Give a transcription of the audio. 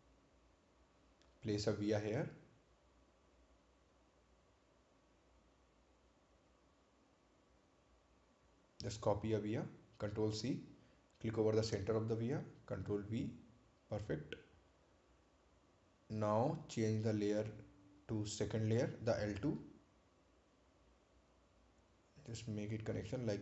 Place a via here. Just copy a via, Control C, click over the center of the via, Control V, perfect. Now change the layer to second layer, the L2. Just make it connection like